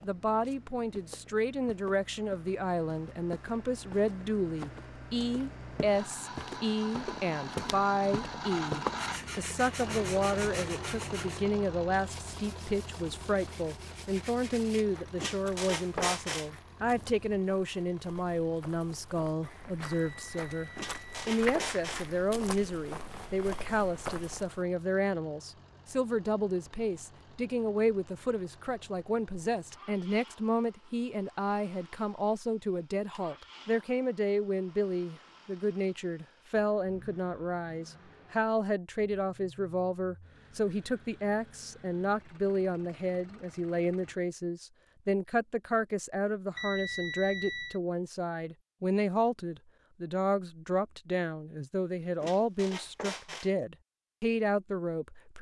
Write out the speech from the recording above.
The body pointed straight in the direction of the island, and the compass read duly, E, S, E, and by E. The suck of the water as it took the beginning of the last steep pitch was frightful, and Thornton knew that the shore was impossible. "I've taken a notion into my old numbskull," observed Silver. In the excess of their own misery, they were callous to the suffering of their animals. Silver doubled his pace, digging away with the foot of his crutch like one possessed, and next moment he and I had come also to a dead halt. There came a day when Billy, the good-natured, fell and could not rise. Hal had traded off his revolver, so he took the axe and knocked Billy on the head as he lay in the traces, then cut the carcass out of the harness and dragged it to one side. When they halted, the dogs dropped down as though they had all been struck dead, paid out the rope,